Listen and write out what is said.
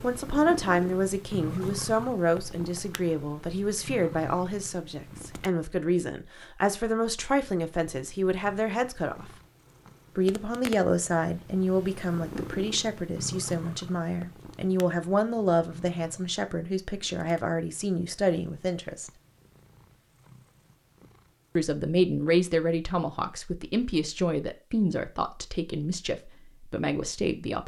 Once upon a time there was a king who was so morose and disagreeable that he was feared by all his subjects, and with good reason, as for the most trifling offences he would have their heads cut off. Breathe upon the yellow side, and you will become like the pretty shepherdess you so much admire, and you will have won the love of the handsome shepherd whose picture I have already seen you studying with interest. The of the maiden raised their ready tomahawks with the impious joy that fiends are thought to take in mischief, but Magua stayed the opposite.